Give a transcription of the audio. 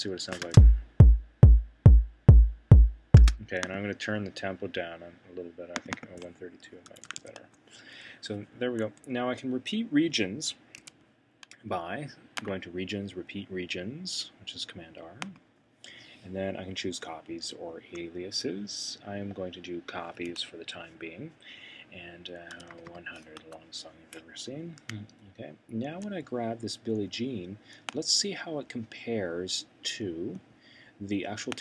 see what it sounds like. Okay, and I'm going to turn the tempo down a little bit. I think 132 might be better. So there we go. Now I can repeat regions by going to regions, repeat regions, which is Command R. And then I can choose copies or aliases. I am going to do copies for the time being. And 100, the longest song you've ever seen. Okay. Now when I grab this Billie Jean, let's see how it compares to the actual